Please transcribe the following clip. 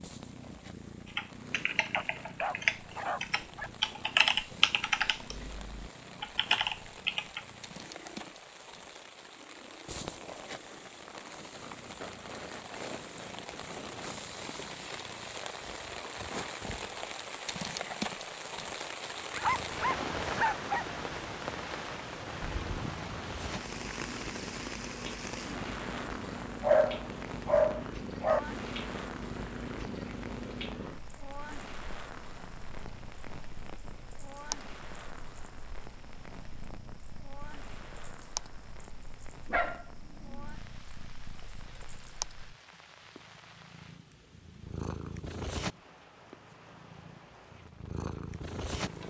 (no speech)